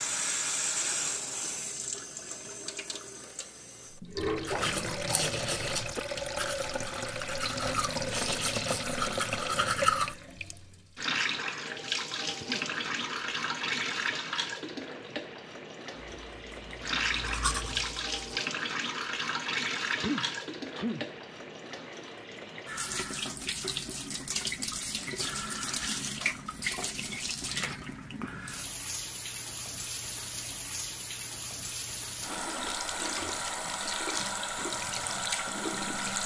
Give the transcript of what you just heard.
(no speech)